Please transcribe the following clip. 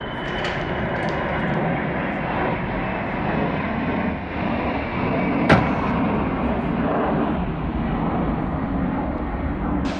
(no speech)